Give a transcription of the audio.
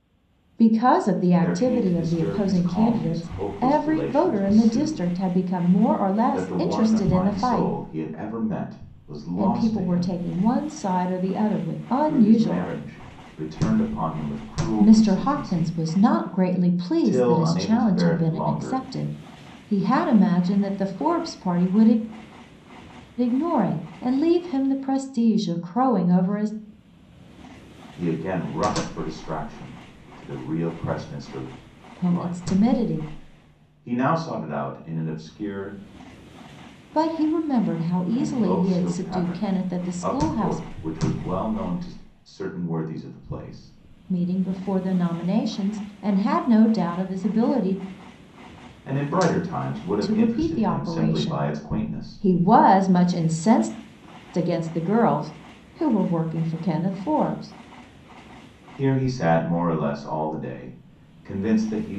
Because of the activity of the opposing candidates, every voter in the district had become more or less interested in the fight, and people were taking one side or the other with unusual. Mr. Hawkins was not greatly pleased that his challenge had been accepted. He had imagined that the Forbes party would ignore it and leave him the prestige of crowing over his... He again rushed for distraction to the real Pressminster opponent's timidity. He now sought it out in an obscure... But he remembered how easily he had subdued Kenneth at the schoolhouse, which was well known to certain worthies of the place, meeting before the nominations, and had no doubt of his ability and in brighter times would have interested him simply by its quaintness. He was much incensed against the girls who were working for Kenneth Forbes. Here he sat more or less all the day, convinced that he